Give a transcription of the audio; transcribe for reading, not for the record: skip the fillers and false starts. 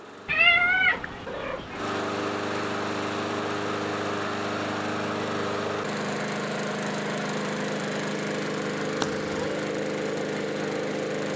(no speech)